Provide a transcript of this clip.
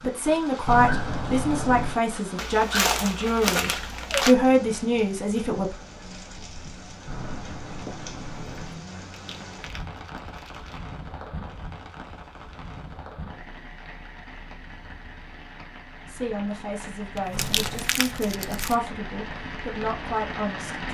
But seeing the quiet, business-like faces of judges and jury who heard this news as if it were see on the faces of those who had just concluded a profitable but not quite honest